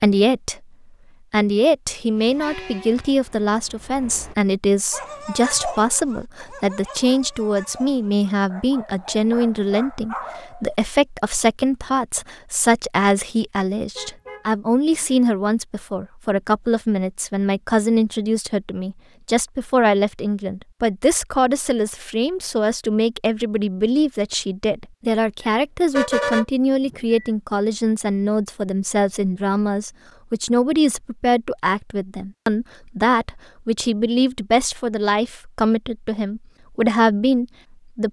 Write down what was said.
And yet he may not be guilty of the last offense, and it is just possible that the change towards me may have been a genuine relenting, the effect of second thoughts such as he alleged. I've only seen her once before, for a couple of minutes when my cousin introduced her to me, just before I left England. But this codicil is framed so as to make everybody believe that she did. There are characters which are continually creating collisions and nodes for themselves in dramas, which nobody is prepared to act with them. And that which he believed best for the life committed to him would have been the